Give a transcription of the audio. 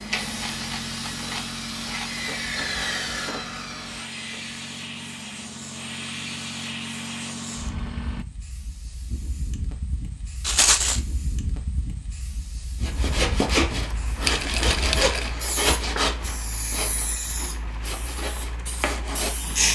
(no speech)